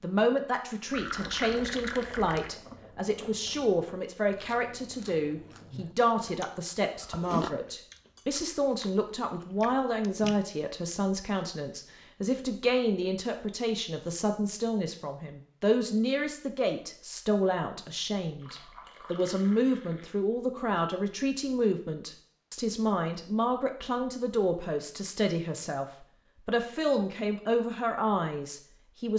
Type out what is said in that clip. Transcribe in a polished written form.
The moment that retreat had changed into a flight, as it was sure from its very character to do, he darted up the steps to Margaret. Mrs. Thornton looked up with wild anxiety at her son's countenance, as if to gain the interpretation of the sudden stillness from him. Those nearest the gate stole out ashamed. There was a movement through all the crowd, a retreating movement. In his mind, Margaret clung to the doorpost to steady herself, but a film came over her eyes. He was